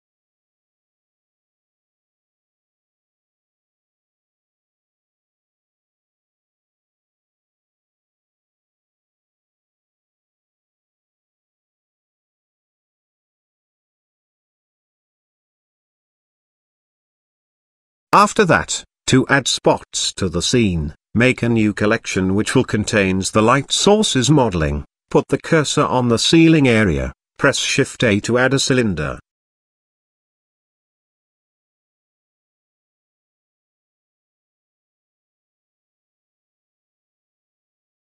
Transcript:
After that, to add spots to the scene, make a new collection which will contains the light sources modeling. Put the cursor on the ceiling area, press Shift A to add a cylinder.